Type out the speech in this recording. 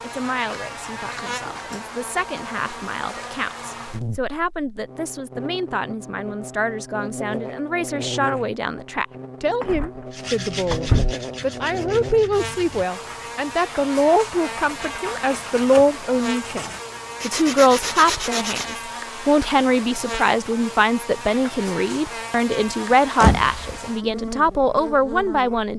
It's a mile race, he thought to himself, and it's the second half-mile that counts. So it happened that this was the main thought in his mind when the starter's gong sounded and the racers shot away down the track. "Tell him," said the bull, "that I hope he will sleep well, and that the Lord will comfort him as the Lord only can." The two girls clapped their hands. Won't Henry be surprised when he finds that Benny can read? Turned into red-hot ashes and began to topple over one by one into